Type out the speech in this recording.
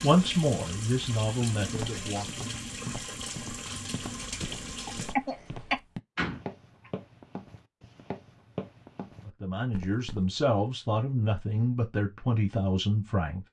Once more, this novel method of walking. But the managers themselves thought of nothing but their 20,000 francs.